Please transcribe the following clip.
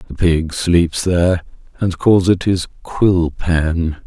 The pig sleeps there, and calls it his quill pen.